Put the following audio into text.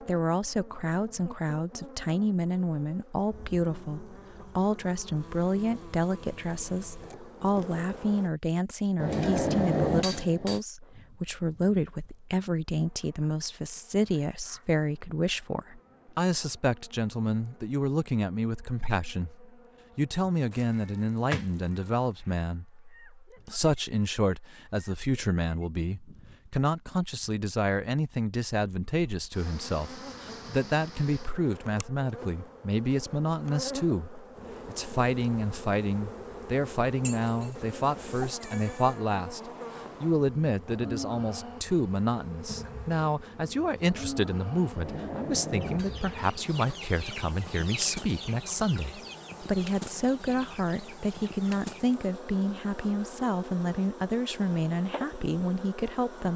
There were also crowds and crowds of tiny men and women, all beautiful, all dressed in brilliant, delicate dresses, all laughing or dancing or feasting at the little tables, which were loaded with every dainty the most fastidious fairy could wish for. I suspect, gentlemen, that you are looking at me with compassion. You tell me again that an enlightened and developed man, such, in short, as the future man will be, cannot consciously desire anything disadvantageous to himself, that can be proved mathematically. Maybe it's monotonous, too. It's fighting and fighting. They are fighting now. They fought first and they fought last. You will admit that it is almost too monotonous. Now, as you are interested in the movement, I was thinking that perhaps you might care to come and hear me speak next Sunday. But he had so good a heart that he could not think of being happy himself and letting others remain unhappy when he could help them.